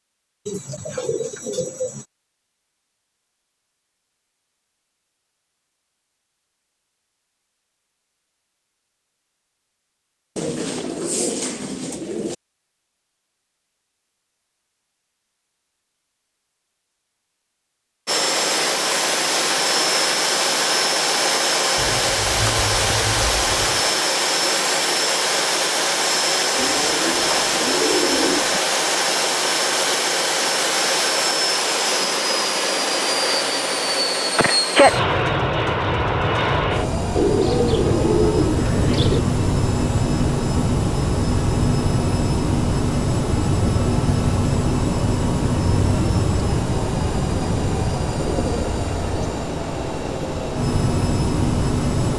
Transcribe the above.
(no speech)